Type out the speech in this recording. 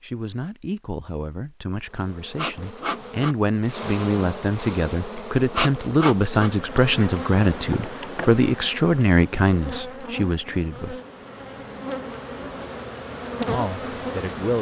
She was not equal, however, to much conversation, and when Miss Bingley left them together, could attempt little besides expressions of gratitude for the extraordinary kindness she was treated with. Oh, that it will